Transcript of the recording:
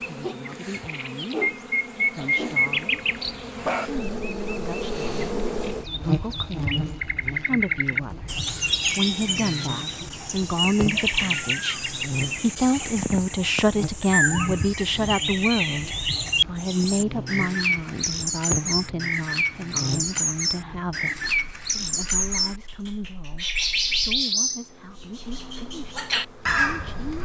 Good morning, Annie. I'm Star. For me, a little Dutch Dad, Uncle Clem, and a few others. When he had done that and gone into the passage, he felt as though to shut it again would be to shut out the world. I had made up my mind what I want in life, and I am going to have it. As our lives come and go, so what has happened is finished. Can change